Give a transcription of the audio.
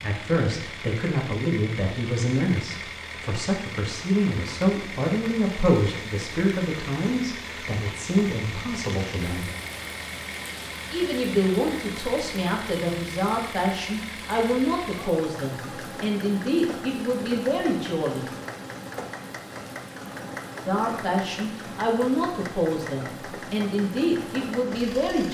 At first, they could not believe that he was in earnest, for such a proceeding was so utterly opposed to the spirit of the times that it seemed impossible to them. Even if they want to toss me after the bizarre fashion, I will not oppose them, and indeed it would be very jolly. Bizarre fashion, I will not oppose them, and indeed it would be very